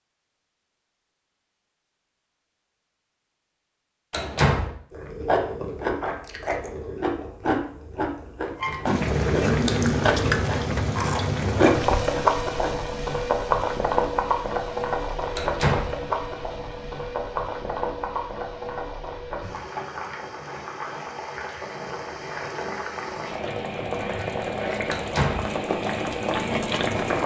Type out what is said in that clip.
(no speech)